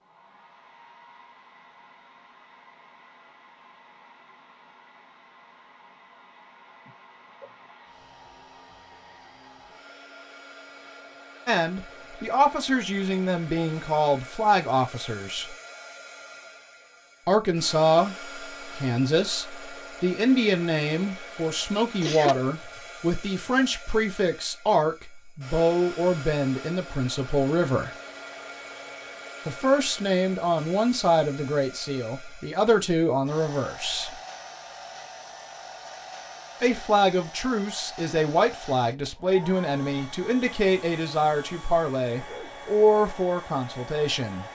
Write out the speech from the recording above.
And the officers using them being called flag officers. Arkansas, Kansas, the Indian name for smoky water, with the French prefix arc, bow or bend in the principal river. The first named on one side of the Great Seal, the other two on the reverse. A flag of truce is a white flag displayed to an enemy to indicate a desire to parley or for consultation.